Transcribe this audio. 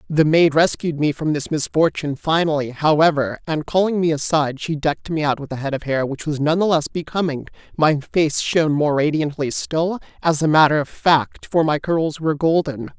The maid rescued me from this misfortune finally, however, and calling me aside, she decked me out with a head of hair which was nonetheless becoming. My face shone more radiantly still, as a matter of fact, for my curls were golden.